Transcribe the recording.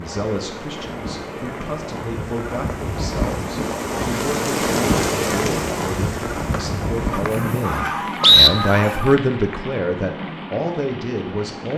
Zealous Christians who constantly forgot themselves to work for their fellow men, and I have heard them declare that all they did was